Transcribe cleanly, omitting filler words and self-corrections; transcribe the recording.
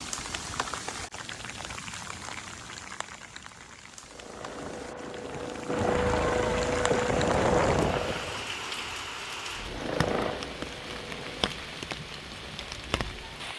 (no speech)